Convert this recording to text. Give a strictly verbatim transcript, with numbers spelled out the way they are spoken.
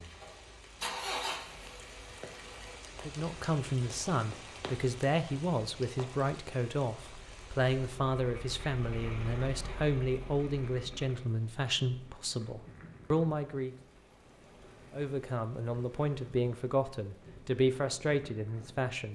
Could not come from the sun, because there he was with his bright coat off, playing the father of his family in the most homely old English gentleman fashion possible. For all my grief, overcome and on the point of being forgotten, to be frustrated in this fashion,